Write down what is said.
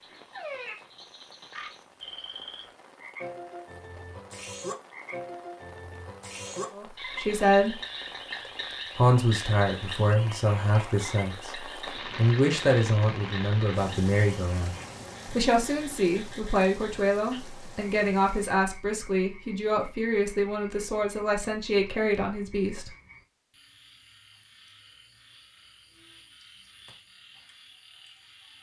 She said. Hans was tired before he saw half the sights, and he wished that his aunt would remember about the merry-go-round. We shall soon see, replied Corchuelo, and getting off his ass briskly, he drew out furiously one of the swords that Licentiate carried on his beast.